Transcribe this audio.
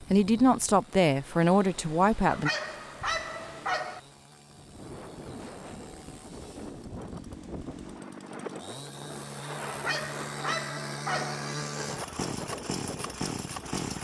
And he did not stop there, for in order to wipe out the